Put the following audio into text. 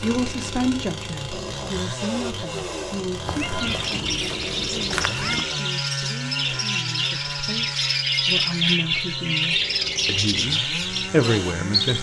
You will suspend judgment. You will see nothing. You will keep where I am not keeping you. Everywhere, majestic.